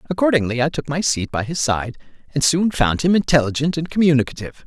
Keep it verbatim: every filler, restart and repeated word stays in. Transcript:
Accordingly, I took my seat by his side and soon found him intelligent and communicative.